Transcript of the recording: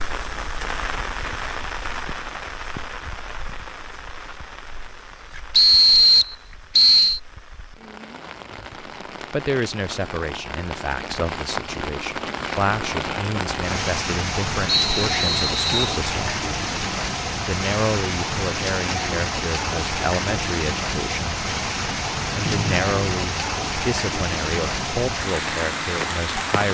But there is no separation in the facts of the situation. Clash of aims manifested in different portions of the school system. The narrowly utilitarian character of elementary education, and the narrowly disciplinary or cultural character of most higher